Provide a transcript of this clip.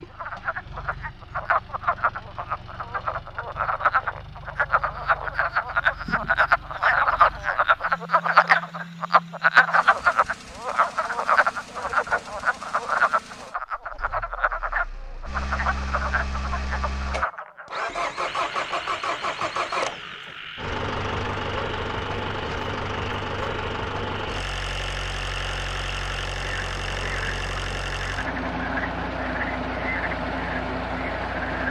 (no speech)